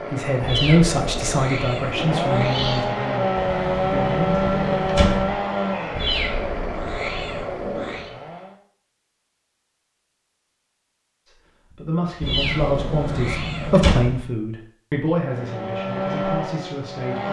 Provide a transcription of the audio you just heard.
His head has no such decided digressions from but the muscular wants large quantities of plain food. Every boy has this ambition as he passes through a stage